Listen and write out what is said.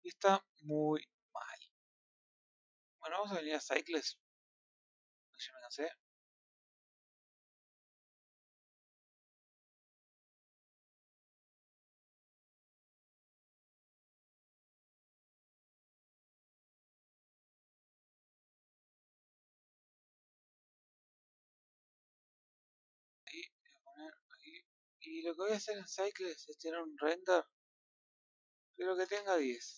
Y está muy mal. Bueno, vamos a venir a Cycles. Ya me cansé. Ahí, voy a poner ahí. Y lo que voy a hacer en Cycles es tener un render. Quiero que tenga 10.